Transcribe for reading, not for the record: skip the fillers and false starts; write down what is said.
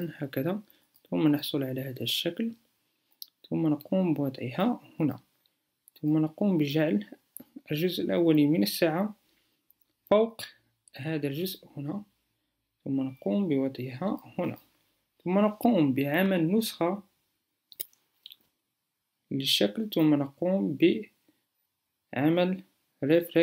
هكذا، ثم نحصل على هذا الشكل، ثم نقوم بوضعها هنا، ثم نقوم بجعل الجزء الأولي من الساعة فوق هذا الجزء هنا، ثم نقوم بوضعها هنا، ثم نقوم بعمل نسخة للشكل، ثم نقوم بعمل ريفرش